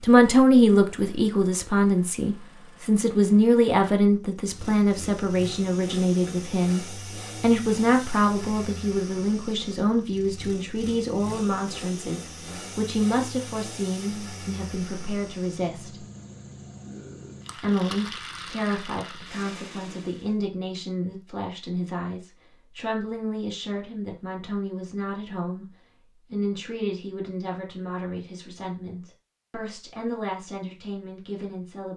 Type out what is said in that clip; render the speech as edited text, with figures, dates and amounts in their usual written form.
To Montoni he looked with equal despondency, since it was nearly evident that this plan of separation originated with him, and it was not probable that he would relinquish his own views to entreaties or remonstrances, which he must have foreseen and have been prepared to resist. Emily, terrified at the consequence of the indignation that flashed in his eyes, tremblingly assured him that Montoni was not at home, and entreated he would endeavour to moderate his resentment. The first and the last entertainment given in celebration